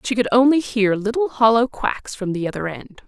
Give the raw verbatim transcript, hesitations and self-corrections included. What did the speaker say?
She could only hear little hollow quacks from the other end.